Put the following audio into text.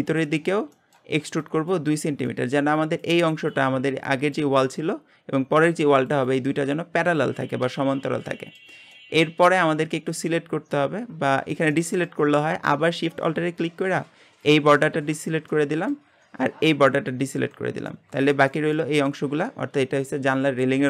ভিতরের দিকেও এক্সট্রুড করব 2 সেন্টিমিটার, যেন আমাদের এই অংশটা আমাদের আগের যে ওয়াল ছিল এবং পরের যে ওয়ালটা হবে এই দুইটা যেন প্যারালাল থাকে বা সমান্তরাল থাকে। এরপরে আমাদেরকে একটু সিলেক্ট করতে হবে, বা এখানে ডিসিলেক্ট করলে হয়, আবার শিফট অল্টারে ক্লিক করে এই বর্ডারটা ডিসিলেক্ট করে দিলাম আর এই বর্ডারটা ডিসিলেক্ট করে দিলাম, তাহলে বাকি রইল এই অংশগুলা, অর্থাৎ এটা হচ্ছে জানলার রেলিংয়ের